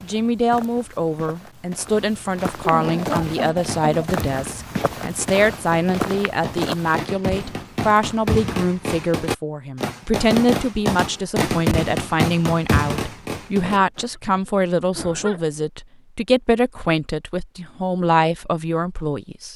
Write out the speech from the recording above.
Jimmie Dale moved over and stood in front of Carling on the other side of the desk and stared silently at the immaculate, fashionably groomed figure before him. Pretended to be much disappointed at finding Moyne out. You had just come for a little social visit to get better acquainted with the home life of your employees.